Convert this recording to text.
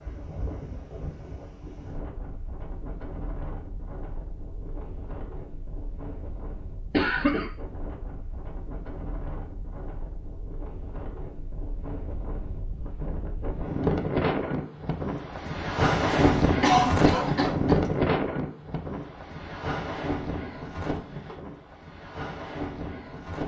(no speech)